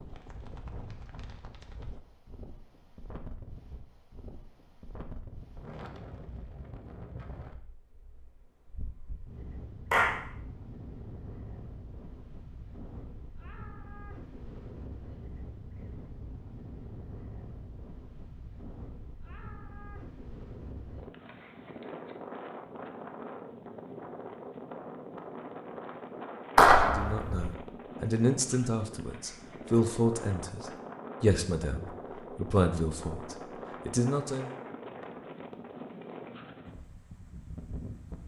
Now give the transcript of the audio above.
Not know, and an instant afterwards, Villefort entered. "Yes, madame," replied Villefort. "It is not a..."